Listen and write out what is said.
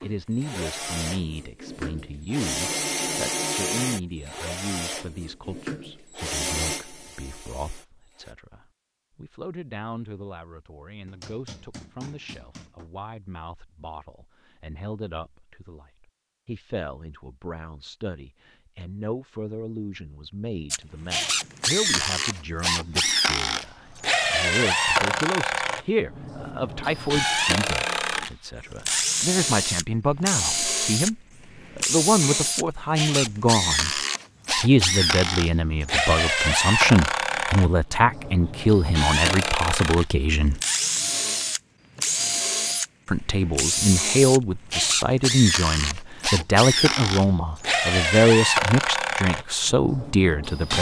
It is needless for me to explain to you that certain media are used for these cultures, such as milk, beef broth, etc. We floated down to the laboratory, and the ghost took from the shelf a wide-mouthed bottle and held it up to the light. He fell into a brown study, and no further allusion was made to the matter. Here we have the germ of diphtheria. Here is tuberculosis. Here, of typhoid fever, etc. There's my champion bug now. See him? The one with the fourth hind leg gone. He is the deadly enemy of the bug of consumption, and will attack and kill him on every possible occasion. Different tables inhaled with decided enjoyment the delicate aroma of the various mixed drinks so dear to the